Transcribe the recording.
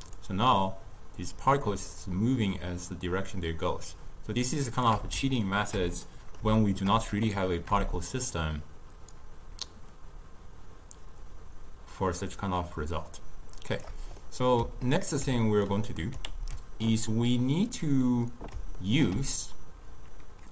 So now these particles moving as the direction they goes. So this is kind of cheating methods when we do not really have a particle system for such kind of result. Okay, so next thing we're going to do is we need to use